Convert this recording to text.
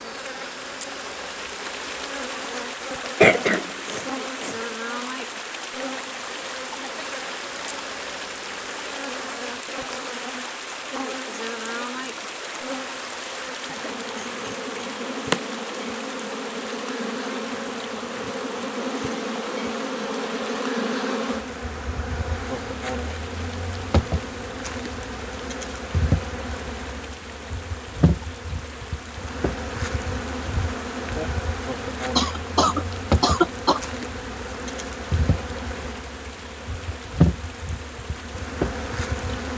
(no speech)